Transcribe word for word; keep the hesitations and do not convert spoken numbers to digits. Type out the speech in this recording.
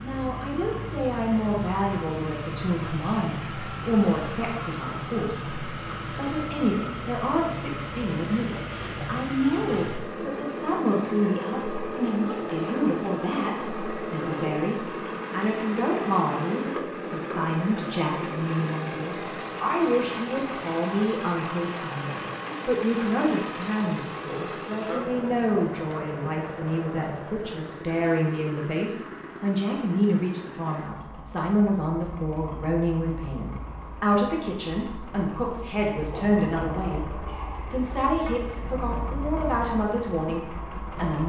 Now, I don't say I'm more valuable than a platoon commander, or more effective on a horse, but at any rate, there aren't sixteen of me. Yes, I know, but the sun will soon be up, and I must get home before that, said the fairy. And if you don't mind, said Simon to Jack and Moonlight, I wish you would call me Uncle Simon. But you can understand, of course, there will be no joy in life for me with that butcher staring me in the face. When Jack and Nina reached the farmhouse, Simon was on the floor groaning with pain. Out of the kitchen, and the cook's head was turned another way, then Sally Hicks forgot all about her mother's warning, and the